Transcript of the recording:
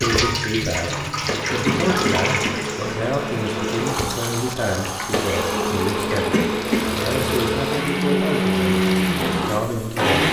pretty bad. But before that, there are things that you need to understand to work in this schedule.